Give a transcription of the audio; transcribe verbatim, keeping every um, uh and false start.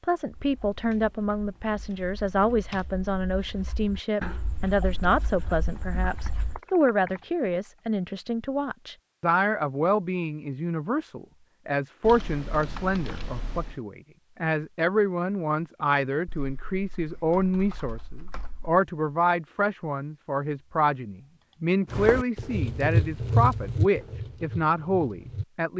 Pleasant people turned up among the passengers, as always happens on an ocean steamship, and others not so pleasant perhaps, who were rather curious and interesting to watch. The desire of well-being is universal, as fortunes are slender or fluctuating. As everyone wants either to increase his own resources or to provide fresh ones for his progeny, men clearly see that it is profit which, if not wholly, at